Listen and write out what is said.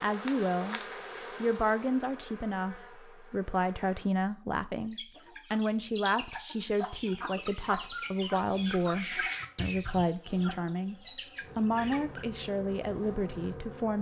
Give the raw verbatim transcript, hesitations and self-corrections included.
"As you will. Your bargains are cheap enough," replied Troutina, laughing. And when she laughed she showed teeth like the tusks of a wild boar, replied King Charming. "A monarch is surely at liberty to form